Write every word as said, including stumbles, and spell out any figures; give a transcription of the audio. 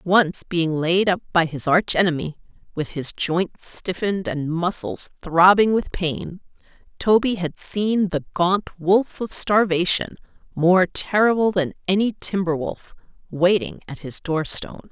once being laid up by his archenemy, with his joints stiffened and muscles throbbing with pain, Toby had seen the gaunt wolf of starvation, more terrible than any timber wolf, waiting at his doorstone.